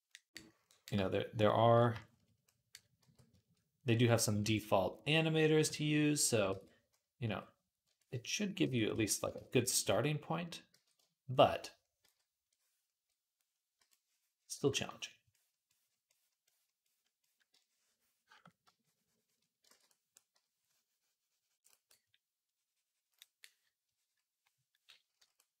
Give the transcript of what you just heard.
you know, they do have some default animators to use, so, you know, it should give you at least like a good starting point, but still challenging.